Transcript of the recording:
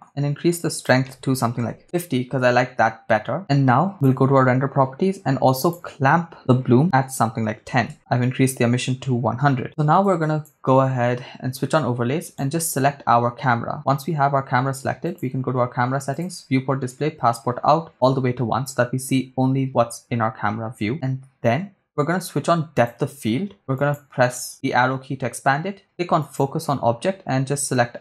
and increase the strength to something like 50 because I like that better. And now we'll go to our render properties and also clamp the bloom at something like 10. I've increased the emission to 100. So now we're gonna go ahead and switch on overlays and just select our camera. Once we have our camera selected, we can go to our camera settings, viewport display, passport out, all the way to 1 so that we see only what's in our camera view. And then we're going to switch on depth of field. We're going to press the arrow key to expand it, click on focus on object and just select